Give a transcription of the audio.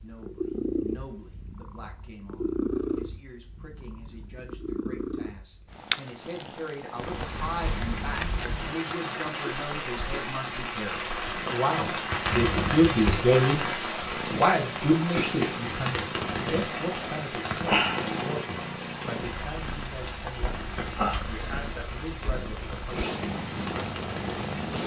Nobly, the black came on, his ears pricking as he judged the great task, and his head carried a little high and back as any good jumper knows his head must be carried. Wow, the attitude is very wild. Goodness sakes, you can guess what kind of a person, by the time he has we had that big graduate